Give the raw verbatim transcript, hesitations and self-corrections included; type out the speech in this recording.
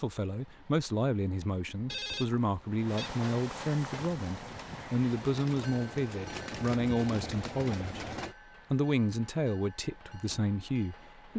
fellow, most lively in his motions, was remarkably like my old friend the robin, only the bosom was more vivid, running almost into orange, and the wings and tail were tipped with the same hue.